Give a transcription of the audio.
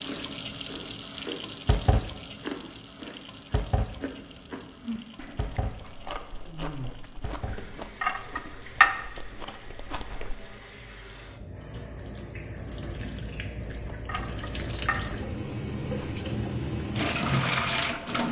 (no speech)